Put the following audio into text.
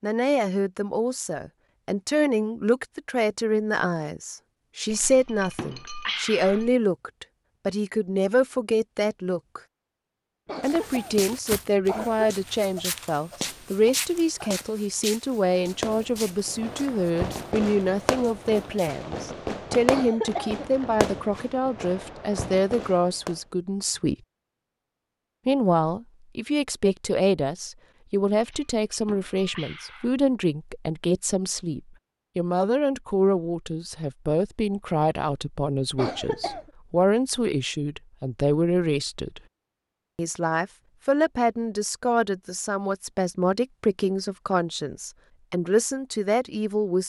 Nanea heard them also, and turning, looked the traitor in the eyes. She said nothing, she only looked, but he could never forget that look. Under pretense that they required a change of felt, the rest of his cattle he sent away in charge of a Basotho herd who knew nothing of their plans, telling him to keep them by the crocodile drift as there the grass was good and sweet. Meanwhile, if you expect to aid us, you will have to take some refreshments, food and drink, and get some sleep. Your mother and Cora Waters have both been cried out upon as witches. Warrants were issued, and they were arrested. In his life, Philip Hadden discarded the somewhat spasmodic prickings of conscience, and listened to that evil whisper